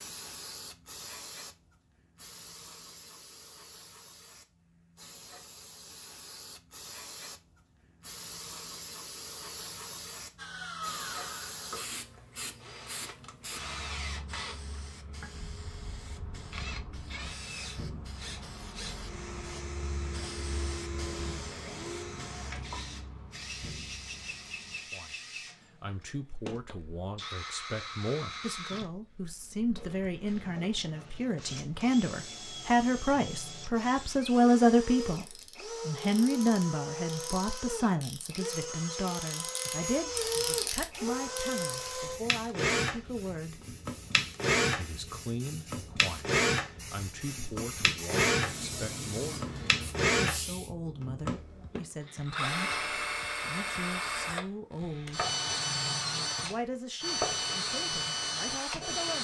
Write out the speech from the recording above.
I'm too poor to want or expect more. This girl, who seemed the very incarnation of purity and candor, had her price, perhaps as well as other people. And Henry Dunbar had bought the silence of his victim's daughter. If I did, I would cut my tongue before I would speak a word. It is clean, quiet. I'm too poor to want or expect more. You're so old, Mother, he said sometimes. I feel so old. White as a sheet, and fainted right off at the door.